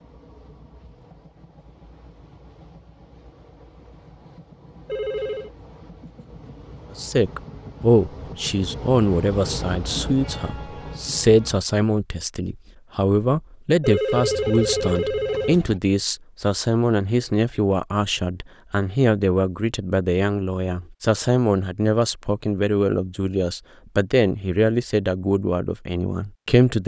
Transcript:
Sick. Oh, she's on whatever side suits her, said Sir Simon testily. However, let the first will stand. Into this, Sir Simon and his nephew were ushered, and here they were greeted by the young lawyer. Sir Simon had never spoken very well of Julius, but then he rarely said a good word of anyone. Came to the